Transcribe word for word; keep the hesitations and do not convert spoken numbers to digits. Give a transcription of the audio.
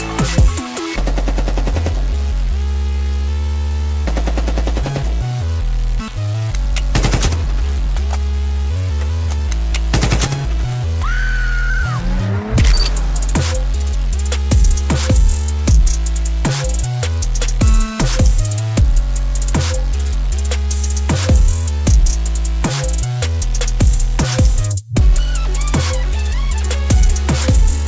(no speech)